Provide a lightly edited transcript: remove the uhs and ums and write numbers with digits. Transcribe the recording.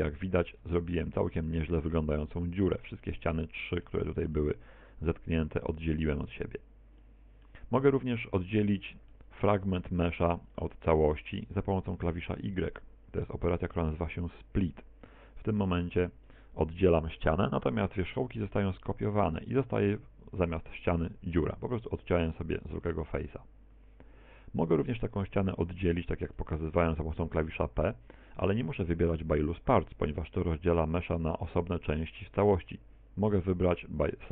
Jak widać, zrobiłem całkiem nieźle wyglądającą dziurę. Wszystkie ściany 3, które tutaj były zatknięte, oddzieliłem od siebie. Mogę również oddzielić fragment mesha od całości za pomocą klawisza Y. To jest operacja, która nazywa się split. W tym momencie oddzielam ścianę, natomiast wierzchołki zostają skopiowane i zostaje zamiast ściany dziura. Po prostu odciąłem sobie zwykłego face'a. Mogę również taką ścianę oddzielić, tak jak pokazywałem, za pomocą klawisza P, ale nie muszę wybierać by loose parts, ponieważ to rozdziela mesha na osobne części w całości. Mogę wybrać by